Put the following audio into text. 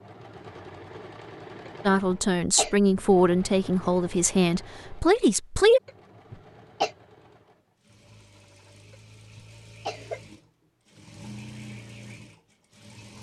Startled tone, springing forward and taking hold of his hand. Please, please.